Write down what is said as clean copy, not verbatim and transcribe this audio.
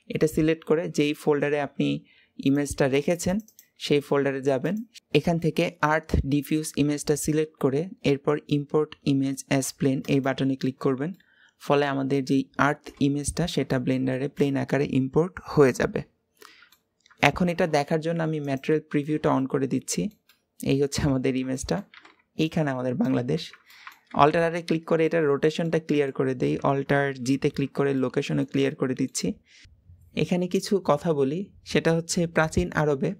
এটা সিলেক্ট করে যেই ফোল্ডারে আপনি ইমেজটা রেখেছেন সেই ফোল্ডারে যাবেন। এখান থেকে আর্থ ডিফিউজ ইমেজটা সিলেক্ট করে এরপর ইম্পোর্ট ইমেজ অ্যাজ প্লেন এই বাটনে ক্লিক করবেন। ফলে আমাদের যেই আর্থ ইমেজটা সেটা ব্লেন্ডারে প্লেন আকারে ইম্পোর্ট হয়ে যাবে। এখন এটা দেখার জন্য আমি ম্যাটেরিয়াল প্রিভিউটা অন করে দিচ্ছি। এই হচ্ছে আমাদের ইমেজটা, এইখানে আমাদের বাংলাদেশ। অল্টারে ক্লিক করে এটা রোটেশনটা ক্লিয়ার করে দেই। অল্টার জিতে ক্লিক করে লোকেশনে ক্লিয়ার করে দিচ্ছি। এখানে কিছু কথা বলি, সেটা হচ্ছে প্রাচীন আরবে